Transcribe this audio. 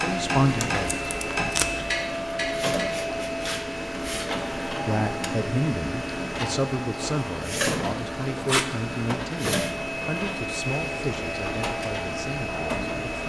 Spawned in there. That at Hindon, a suburb of Sunderland, August 24, 1918, hundreds of small fishes identified as sand